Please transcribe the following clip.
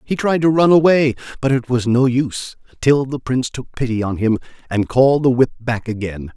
He tried to run away, but it was no use, till the prince took pity on him and called the whip back again.